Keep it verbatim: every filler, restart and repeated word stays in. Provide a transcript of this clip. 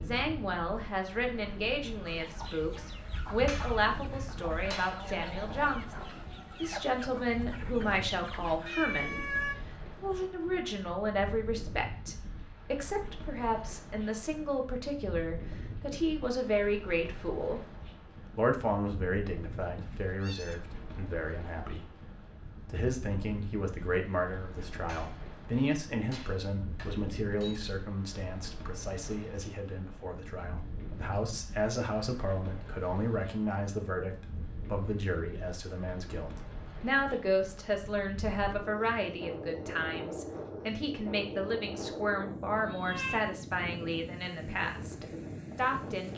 Zangwill has written engagingly of spooks, with a laughable story about Samuel Johnson. This gentleman, whom I shall call Herman, was an original in every respect, except perhaps in the single particular that he was a very great fool. Lord Fawn was very dignified, very reserved, and very unhappy. To his thinking, he was the great martyr of this trial. Phineas, in his prison, was materially circumstanced precisely as he had been before the trial. The House, as a House of Parliament, could only recognise the verdict of the jury as to the man's guilt. Now the ghost has learned to have a variety of good times, and he can make the living squirm far more satisfyingly than in the past. Stockton